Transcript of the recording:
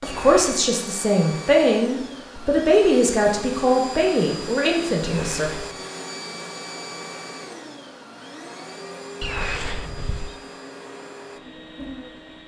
Of course it's just the same thing, but a baby has got to be called babe or infant in a circle.